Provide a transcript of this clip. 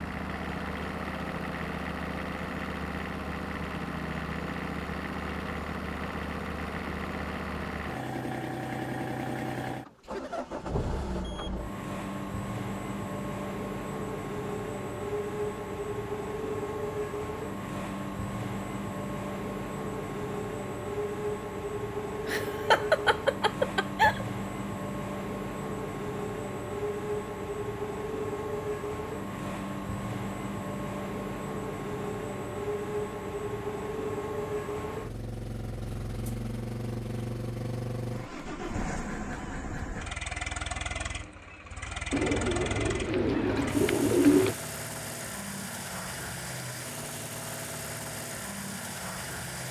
(no speech)